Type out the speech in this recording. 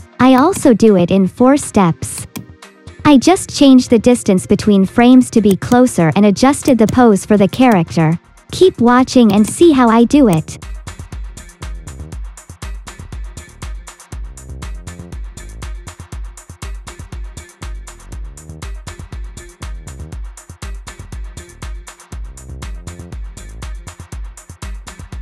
I also do it in 4 steps. I just changed the distance between frames to be closer and adjusted the pose for the character. Keep watching and see how I do it.